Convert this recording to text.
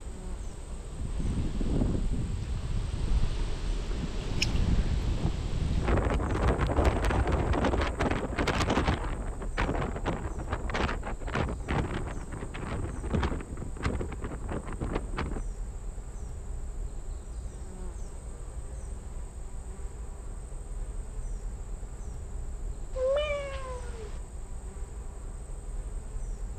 (no speech)